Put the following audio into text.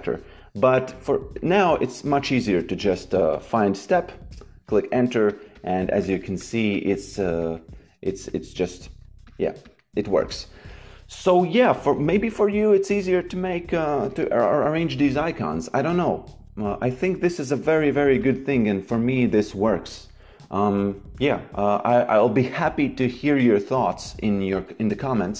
But for now, it's much easier to just find step, click enter, and as you can see, it's just, yeah, it works. So yeah, maybe for you, it's easier to make to arrange these icons. I don't know. I think this is a very, very good thing, and for me, this works. I'll be happy to hear your thoughts in the comments.